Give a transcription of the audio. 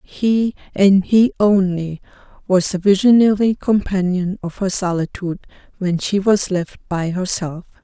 He, and he only, was the visionary companion of her solitude when she was left by herself.